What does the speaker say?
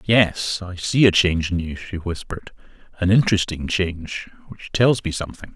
"Yes, I see a change in you," she whispered. "An interesting change, which tells me something."